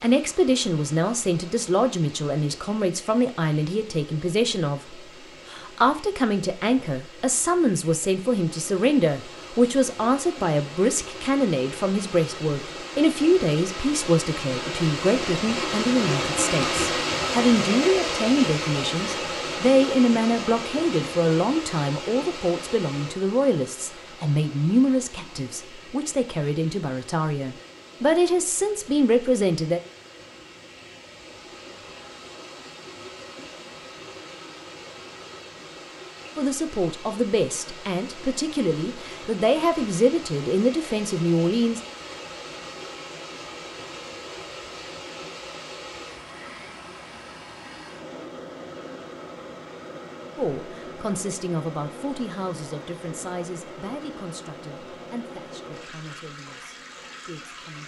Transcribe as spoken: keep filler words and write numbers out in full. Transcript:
An expedition was now sent to dislodge Mitchell and his comrades from the island he had taken possession of. After coming to anchor, a summons was sent for him to surrender, which was answered by a brisk cannonade from his breastwork. In a few days, peace was declared between Great Britain and the United States. Having duly obtained their commissions, they, in a manner, blockaded for a long time all the ports belonging to the Royalists and made numerous captives, which they carried into Barataria. But it has since been represented that for the support of the best, and particularly that they have exhibited in the defense of New Orleans consisting of about forty houses of different sizes, badly constructed and thatched with counter